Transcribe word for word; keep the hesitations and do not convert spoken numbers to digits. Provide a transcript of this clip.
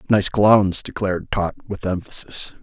Nice clowns, declared Tot with emphasis.